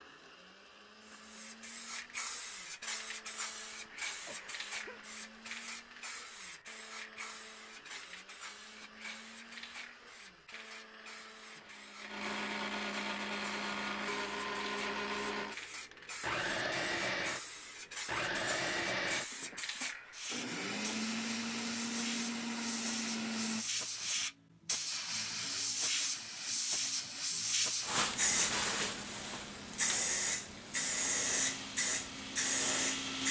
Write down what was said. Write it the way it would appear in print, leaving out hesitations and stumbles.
(no speech)